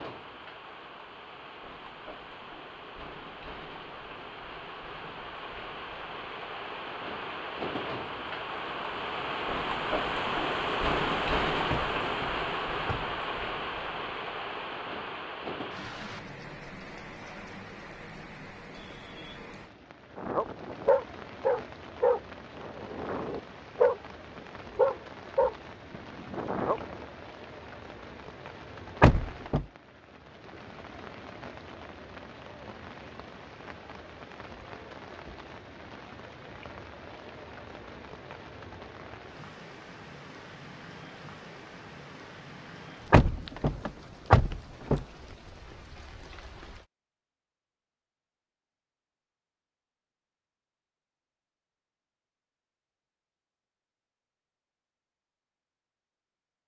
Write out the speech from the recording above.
(no speech)